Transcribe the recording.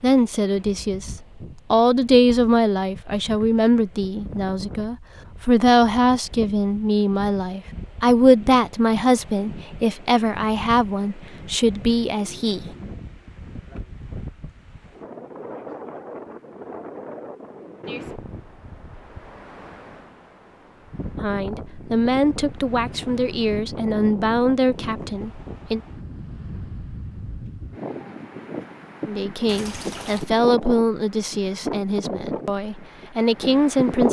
Then said Odysseus, "All the days of my life I shall remember thee, Nausicaa, for thou hast given me my life. I would that my husband, if ever I have one, should be as he." The men took the wax from their ears and unbound their captain. They came and fell upon Odysseus and his men. And the kings and princes